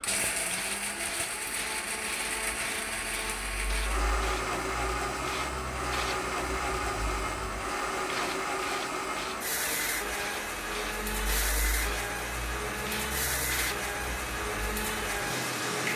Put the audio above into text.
(no speech)